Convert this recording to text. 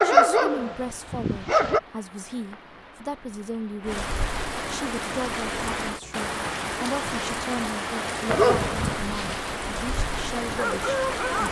She was swimming breast forward, as was he, for that was his only way. She would dog-like Captain's shore, and often she turned her head to look out into the night and reached the shell village and